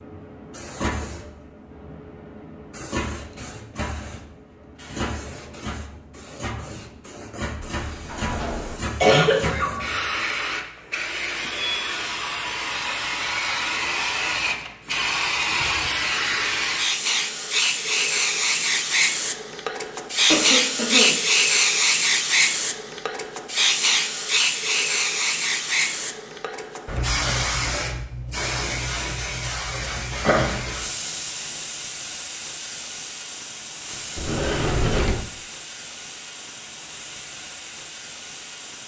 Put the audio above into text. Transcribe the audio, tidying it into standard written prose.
(no speech)